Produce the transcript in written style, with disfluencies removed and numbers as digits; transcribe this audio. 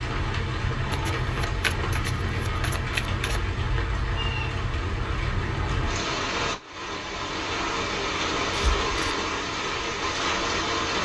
(no speech)